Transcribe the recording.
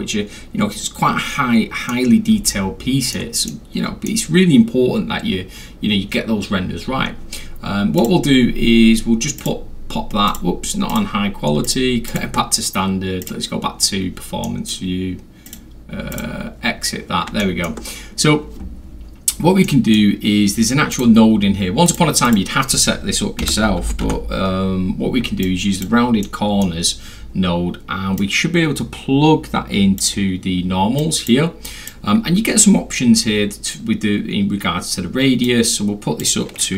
which are, you know, it's quite highly detailed pieces. You know, it's really important that you get those renders right. What we'll do is we'll just pop that, whoops, not on high quality, back to standard. Let's go back to performance view, exit that, there we go. So what we can do is there's an actual node in here. Once upon a time you'd have to set this up yourself, but what we can do is use the rounded corners node, and we should be able to plug that into the normals here, and you get some options here in regards to the radius. So we'll put this up to